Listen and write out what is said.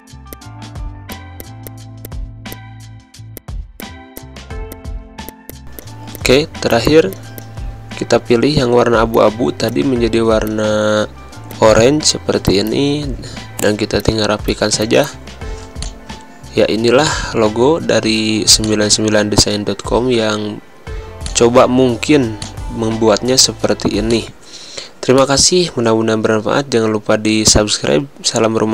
Oke, terakhir kita pilih yang warna abu-abu tadi menjadi warna orange seperti ini, dan kita tinggal rapikan saja. Ya, inilah logo dari 99design.com yang coba mungkin membuatnya seperti ini. Terima kasih, mudah-mudahan bermanfaat. Jangan lupa di subscribe. Salam rumah.